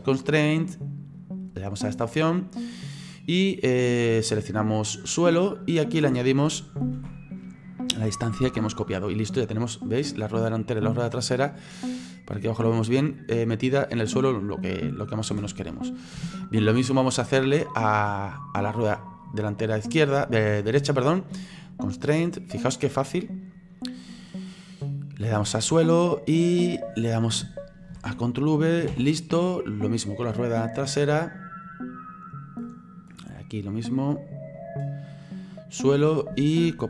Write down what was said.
Constraint, le damos a esta opción y seleccionamos suelo y aquí le añadimos la distancia que hemos copiado y listo, ya tenemos, ¿veis? La rueda delantera y la rueda trasera, por aquí abajo lo vemos bien, metida en el suelo, lo que más o menos queremos. Bien, lo mismo vamos a hacerle a la rueda delantera derecha, perdón. Constraint, fijaos qué fácil. Le damos a suelo y le damos a Control V, listo. Lo mismo con la rueda trasera. Aquí lo mismo. Suelo y